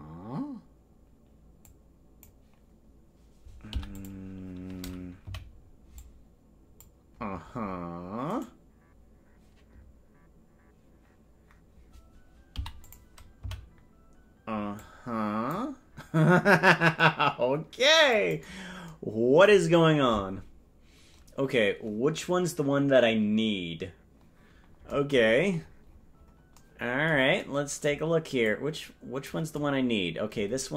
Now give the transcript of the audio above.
Aha. Uh-huh. Okay. What is going on? Okay, which one's the one that I need? Okay. Alright, let's take a look here. Which one's the one I need? Okay, this